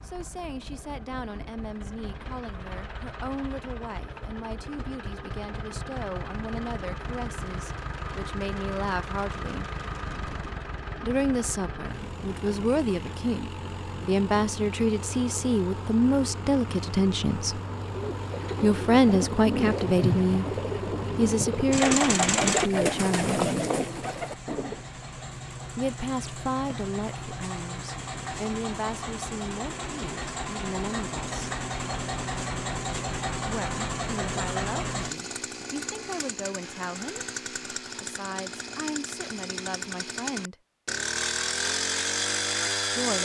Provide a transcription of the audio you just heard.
So saying, she sat down on MM's knee, calling her own little wife, and my two beauties began to bestow on one another caresses, which made me laugh heartily. During the supper, which was worthy of a king, the ambassador treated CC with the most delicate attentions. Your friend has quite captivated me. He's a superior man and truly charming. We had passed 5 delightful hours, and the ambassador seemed more pleased even than any of us. Well, what I love? You think I would go and tell him? Besides, I am certain that he loved my friend. Sure,